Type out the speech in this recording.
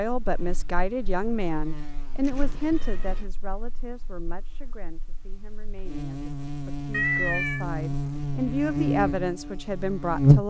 but misguided young man, and it was hinted that his relatives were much chagrined to see him remaining at the accused girl's side in view of the evidence which had been brought to light.